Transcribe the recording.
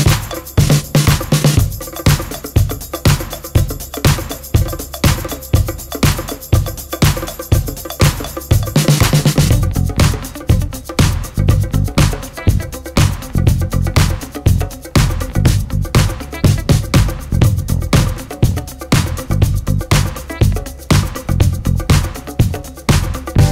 (no speech)